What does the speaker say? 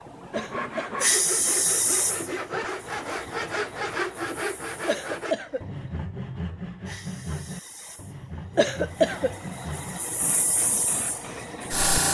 (no speech)